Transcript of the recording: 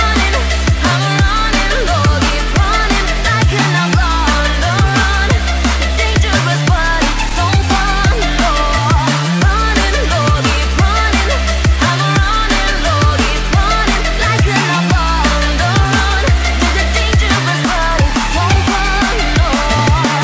(no speech)